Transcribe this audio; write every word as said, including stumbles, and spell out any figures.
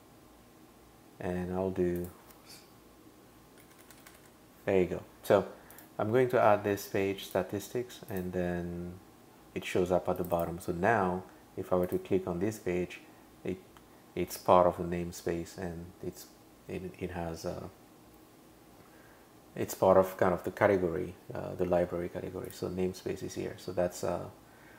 And I'll do, there you go. So I'm going to add this page statistics, and then it shows up at the bottom. So now if I were to click on this page, it it's part of the namespace, and it's it, it has a, it's part of kind of the category, uh, the library category. So namespace is here. So that's uh,